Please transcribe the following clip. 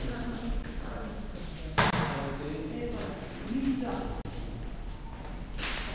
(no speech)